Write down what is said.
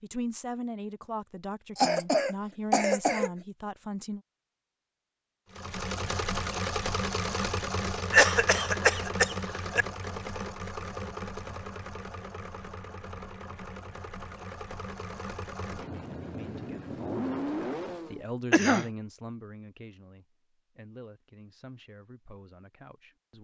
Between 7 and 8 o'clock the doctor came. Not hearing any sound, he thought Fantine... The elders nodding and slumbering occasionally, and Lilith getting some share of repose on a couch.